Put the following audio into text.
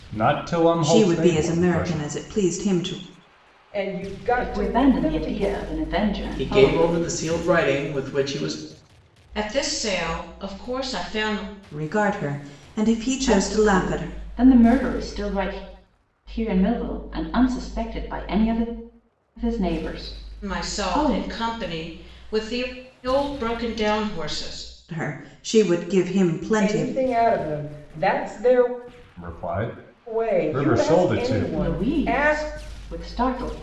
Not till I'm whole. She would be as American as it pleased him to. And you've got to abandon the idea of an Avenger. He gave over the sealed writing with which he was... At this sale, of course I found... Regard her, and if he chose to laugh at her... Then the murderer is still right here in Millville, and unsuspected by any of his neighbors. Myself in company with the old broken-down horses. She would give him plenty. Anything out of them. That's their... Replied. Way. River sold it to. Louise, with startled